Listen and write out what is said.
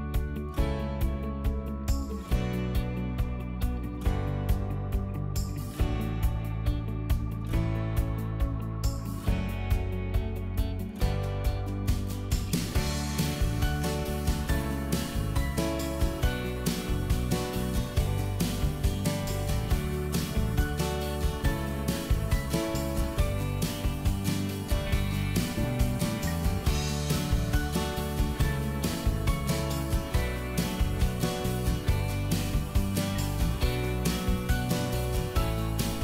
(no speech)